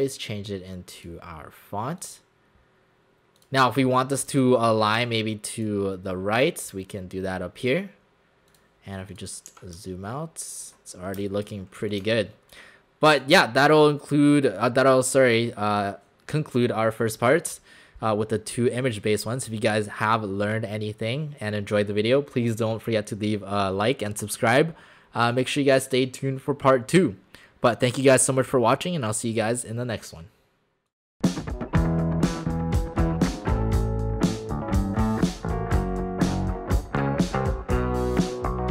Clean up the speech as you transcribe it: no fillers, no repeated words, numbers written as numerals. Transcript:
Let's change it into our font. Now, if we want this to align maybe to the right, we can do that up here. And if we just zoom out, it's already looking pretty good. But yeah, that'll conclude our first part with the 2 image-based ones. If you guys have learned anything and enjoyed the video, please don't forget to leave a like and subscribe. Make sure you guys stay tuned for part 2. But thank you guys so much for watching, and I'll see you guys in the next one.